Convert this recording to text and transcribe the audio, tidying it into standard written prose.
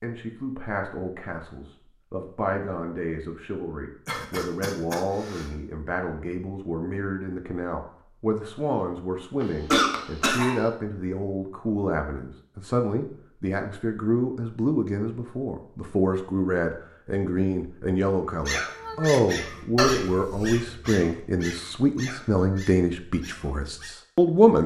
and she flew past old castles of bygone days of chivalry, where the red walls and the embattled gables were mirrored in the canal, where the swans were swimming and peered up into the old cool avenues. And suddenly, the atmosphere grew as blue again as before. The forest grew red and green and yellow color. Oh, would it were always spring in the sweetly smelling Danish beech forests. Old woman